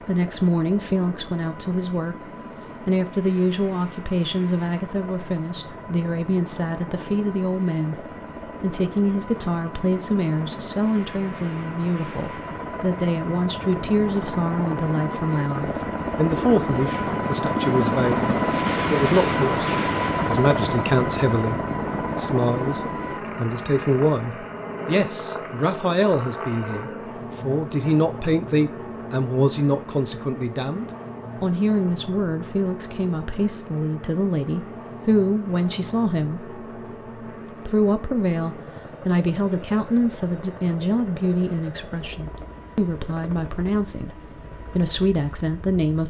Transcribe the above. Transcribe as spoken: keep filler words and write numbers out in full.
The next morning Felix went out to his work, and after the usual occupations of Agatha were finished, the Arabian sat at the feet of the old man, and taking his guitar played some airs so entrancingly beautiful that they at once drew tears of sorrow and delight from my eyes. In the fourth wish, the statue was vain. It was not coarse. His Majesty counts heavily, smiles, and is taking wine. Yes, Raphael has been here, for did he not paint the... and was he not consequently damned? On hearing this word, Felix came up hastily to the lady, who, when she saw him, threw up her veil, and I beheld a countenance of angelic beauty and expression. He replied by pronouncing, in a sweet accent, the name of